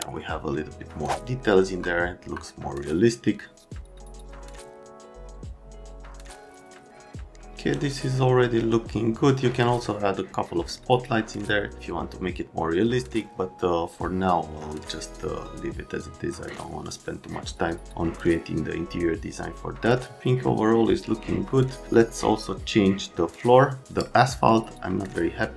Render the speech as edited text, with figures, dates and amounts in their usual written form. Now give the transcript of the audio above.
Now we have a little bit more details in there. It looks more realistic. Okay, this is already looking good. You can also add a couple of spotlights in there if you want to make it more realistic, but for now I'll just leave it as it is. I don't want to spend too much time on creating the interior design for that. I think overall is looking good. Let's also change the floor, the asphalt. I'm not very happy